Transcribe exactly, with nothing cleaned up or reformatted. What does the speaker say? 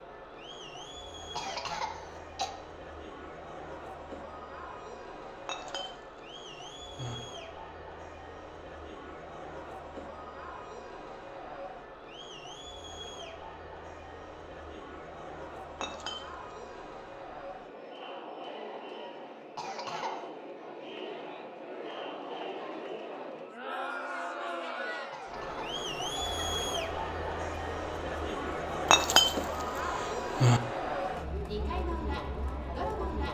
Yeah.